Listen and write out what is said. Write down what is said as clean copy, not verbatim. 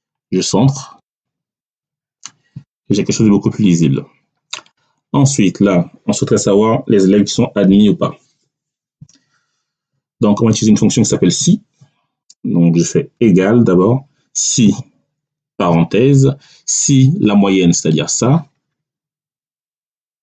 je centre. J'ai quelque chose de beaucoup plus lisible. Ensuite, là, on souhaiterait savoir les élèves qui sont admis ou pas. Donc, on va utiliser une fonction qui s'appelle si. Donc, je fais égal d'abord, si, parenthèse, si la moyenne, c'est-à-dire ça,